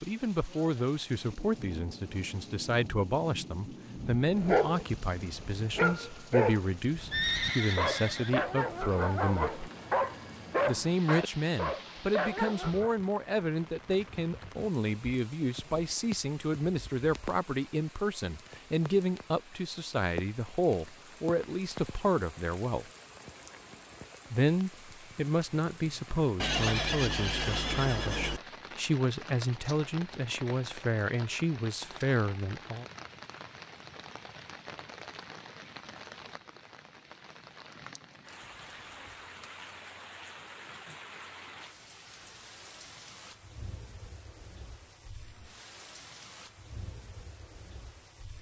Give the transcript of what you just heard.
But even before those who support these institutions decide to abolish them, the men who occupy these positions will be reduced to the necessity of throwing them up. The same rich men, but it becomes more and more evident that they can only be of use by ceasing to administer their property in person, and giving up to society the whole, or at least a part of their wealth. Then it must not be supposed her intelligence was childish. She was as intelligent as she was fair, and she was fairer than all.